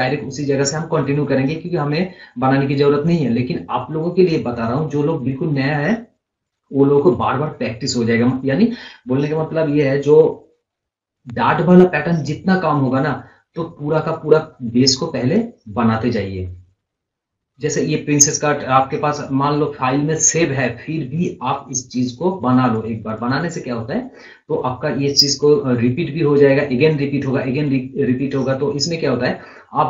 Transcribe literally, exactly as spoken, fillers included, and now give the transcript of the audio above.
Direct उसी जगह से हम कंटिन्यू करेंगे क्योंकि हमें बनाने की जरूरत नहीं है। लेकिन आप लोगों के लिए बता रहा हूँ, जो लोग बिल्कुल नया है वो लोगों को बार बार प्रैक्टिस हो जाएगा। यानी बोलने का मतलब ये है, जो डार्ट वाला पैटर्न जितना काम होगा ना, तो पूरा का पूरा बेस को पहले बनाते जाइए। जैसे ये प्रिंसेस कट आपके पास मान लो फाइल में सेव है, फिर भी आप इस चीज को बना लो एक बार। बनाने से क्या होता है, तो आपका ये चीज को रिपीट भी हो जाएगा, अगेन रिपीट होगा, अगेन रिपीट होगा। तो इसमें क्या होता है, आप